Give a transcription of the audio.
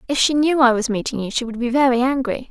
If she knew I was meeting you, she would be very angry.